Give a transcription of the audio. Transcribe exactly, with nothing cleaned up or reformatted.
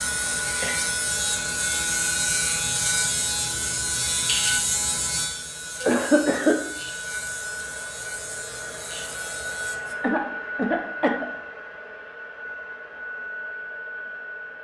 (no speech)